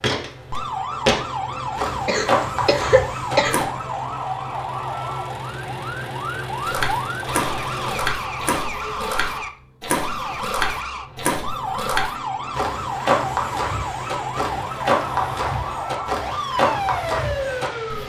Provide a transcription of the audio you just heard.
(no speech)